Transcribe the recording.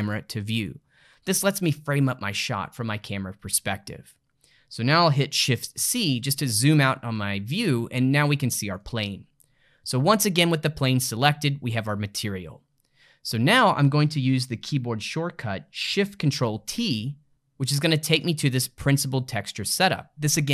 camera to view. This lets me frame up my shot from my camera perspective. So now I'll hit Shift-C just to zoom out on my view, and now we can see our plane. So once again, with the plane selected, we have our material. So now I'm going to use the keyboard shortcut Shift-Control-T, which is going to take me to this principled texture setup. This again